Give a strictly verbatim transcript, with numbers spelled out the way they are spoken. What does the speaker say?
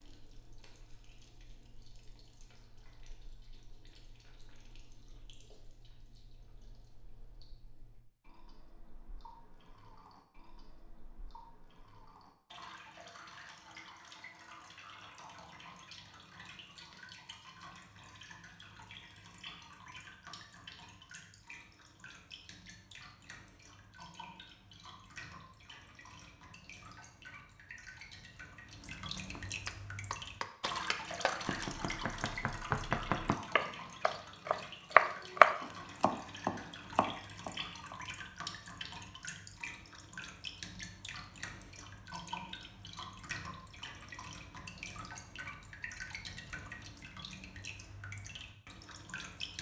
(no speech)